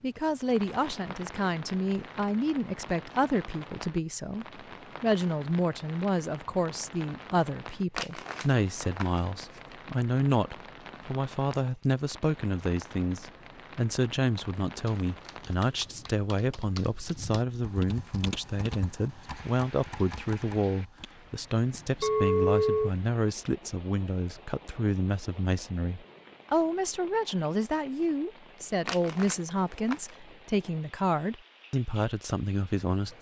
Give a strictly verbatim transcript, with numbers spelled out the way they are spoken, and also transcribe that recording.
"Because Lady Ushant is kind to me I needn't expect other people to be so." Reginald Morton was, of course, the other people. "Nay," said Myles, "I know not, for my father hath never spoken of these things, and Sir James would not tell me." An arched stairway upon the opposite side of the room from which they had entered wound upward through the wall, the stone steps being lighted by narrow slits of windows cut through the massive masonry. "Oh, Mister Reginald, is that you?" said old Missus Hopkins, taking the card. He imparted something of his honest